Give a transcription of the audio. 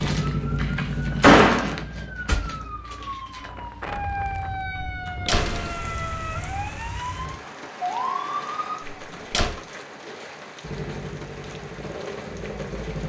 (no speech)